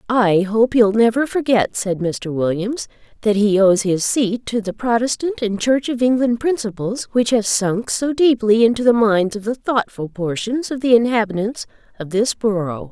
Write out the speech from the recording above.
"I hope he'll never forget," said Mr. Williams, "that he owes his seat to the Protestant and Church of England principles which have sunk so deeply into the minds of the thoughtful portions of the inhabitants of this borough."